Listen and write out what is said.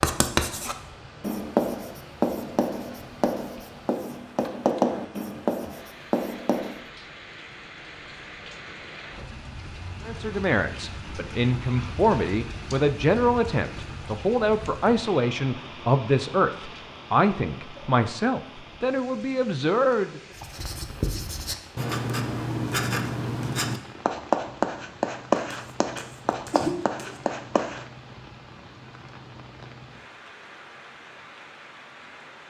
Answer demerits, but in conformity with a general attempt to hold out for isolation of this earth, I think, myself, that it would be absurd.